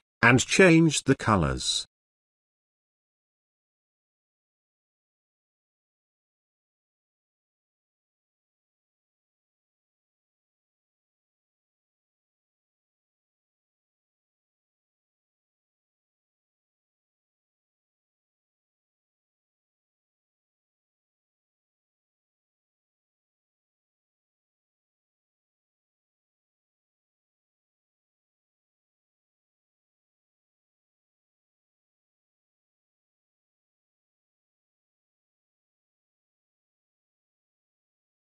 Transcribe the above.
and changed the colors.